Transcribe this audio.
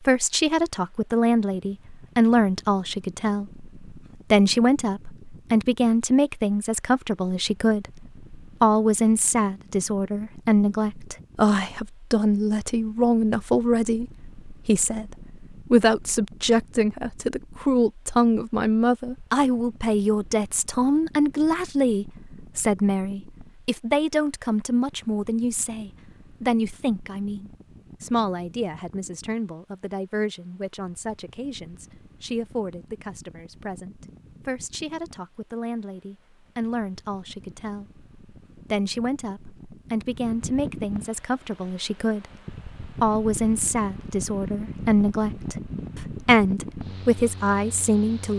First she had a talk with the landlady, and learned all she could tell. Then she went up, and began to make things as comfortable as she could. All was in sad disorder and neglect. "I have done Letty wrong enough already," he said, "without subjecting her to the cruel tongue of my mother." "I will pay your debts, Tom, and gladly," said Mary, "if they don't come to much more than you say, than you think, I mean." Small idea had Mrs. Turnbull of the diversion which on such occasions she afforded the customers present. First she had a talk with the landlady, and learned all she could tell. Then she went up, and began to make things as comfortable as she could. All was in sad disorder and neglect. And, with his eyes seeming to